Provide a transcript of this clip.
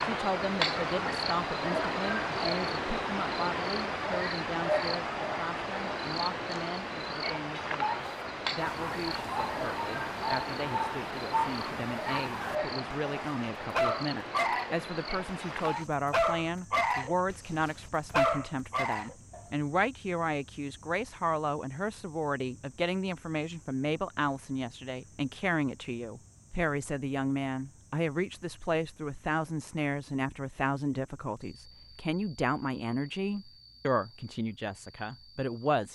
She told them that if they didn't stop it instantly, James would pick them up bodily, carry them downstairs to the classroom, and lock them in until the game was over. That will do, she said curtly, after they had stood for what seemed to them an age. It was really only a couple of minutes. As for the persons who told you about our plan, words cannot express my contempt for them. And right here I accuse Grace Harlow and her sorority of getting the information from Mabel Allison yesterday and carrying it to you. Perry, said the young man, I have reached this place through 1,000 snares and after 1,000 difficulties. Can you doubt my energy? Sure, continued Jessica, but it was